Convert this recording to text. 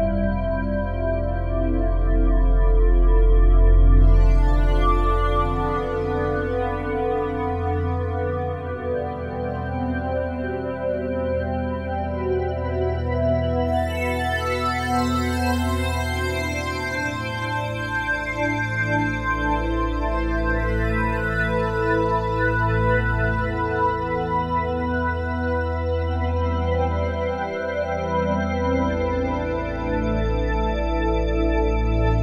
(no speech)